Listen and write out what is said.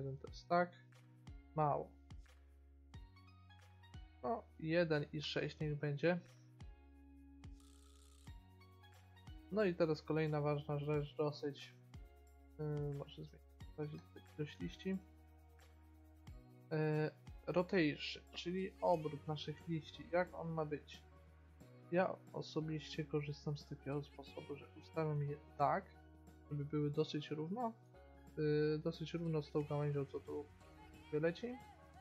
To jest tak. Mało. No, 1,6 niech będzie. No i teraz kolejna ważna rzecz, dosyć. Może zmienić ilość liści. Rotation, czyli obrót naszych liści. Jak on ma być? Ja osobiście korzystam z takiego sposobu, że ustawiam je tak, żeby były dosyć równo z tą gałęzią, co tu wyleci.